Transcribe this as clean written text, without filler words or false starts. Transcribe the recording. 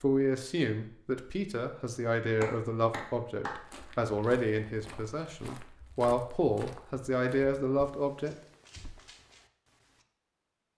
For we assume that Peter has the idea of the loved object as already in his possession, while Paul has the idea of the loved object